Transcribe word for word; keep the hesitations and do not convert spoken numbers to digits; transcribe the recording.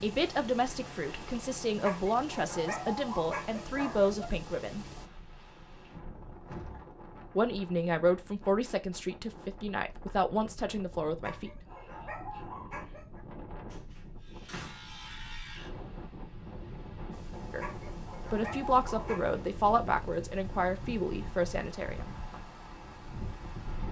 A bit of domestic fruit consisting of blonde tresses, a dimple, and three bows of pink ribbon. One evening I rode from forty-second Street to fifty-ninth without once touching the floor with my feet. But a few blocks up the road they fall out backwards and inquire feebly for a sanitarium.